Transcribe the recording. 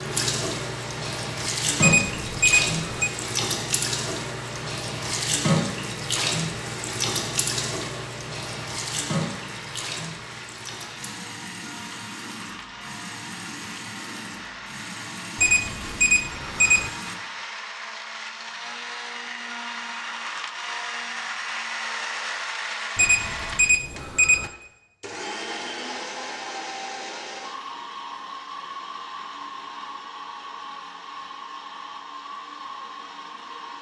(no speech)